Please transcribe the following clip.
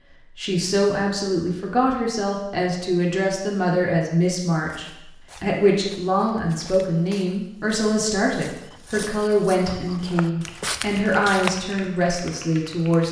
She so absolutely forgot herself as to address the mother as Miss March, at which long unspoken name Ursula started. Her color went and came, and her eyes turned restlessly towards